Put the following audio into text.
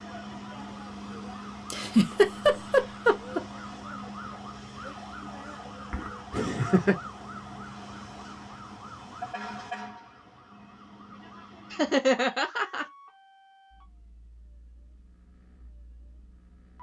(no speech)